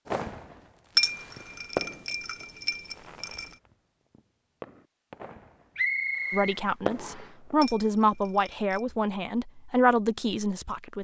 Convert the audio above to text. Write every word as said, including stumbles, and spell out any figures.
Ruddy Countenance rumpled his mop of white hair with one hand and rattled the keys in his pocket with the other.